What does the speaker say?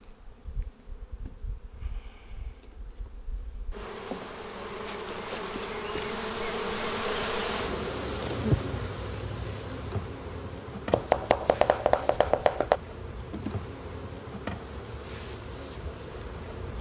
(no speech)